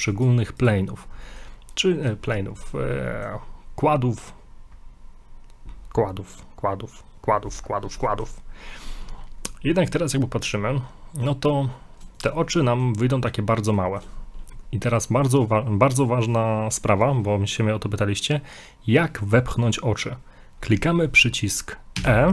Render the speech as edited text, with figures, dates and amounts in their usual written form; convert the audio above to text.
poszczególnych plane'ów, czy kładów. Jednak teraz jakby patrzymy, no to te oczy nam wyjdą takie bardzo małe. I teraz bardzo ważna sprawa, bo się mnie o to pytaliście, jak wepchnąć oczy. Klikamy przycisk E